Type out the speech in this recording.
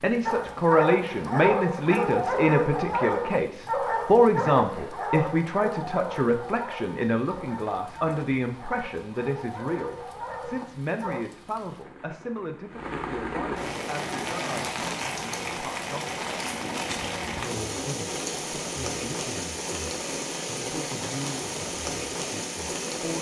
Any such correlation may mislead us in a particular case. For example, if we try to touch a reflection in a looking glass under the impression that it is real, since memory is fallible, a similar difficulty arises as regards